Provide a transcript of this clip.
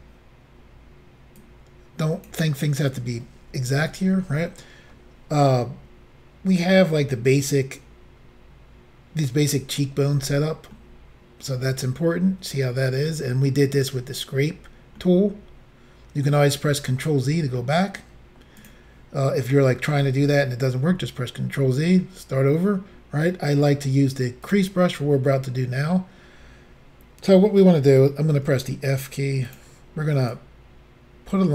don't think things have to be exact here, right? We have like these basic cheekbone setup. So that's important. See how that is? And we did this with the scrape tool. You can always press Control-Z to go back. If you're like trying to do that and it doesn't work, just press Control-Z, start over, right? I like to use the crease brush for what we're about to do now. So what we want to do, I'm going to press the F key. We're going to put a